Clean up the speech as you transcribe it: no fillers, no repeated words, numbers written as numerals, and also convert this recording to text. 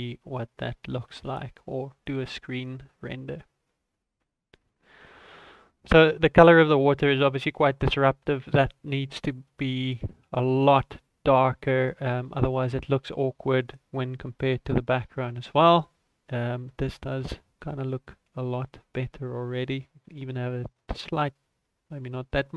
what that looks like, or do a screen render. So the color of the water is obviously quite disruptive. That needs to be a lot darker, otherwise it looks awkward when compared to the background as well. This does kind of look a lot better already. Even have a slight, maybe not that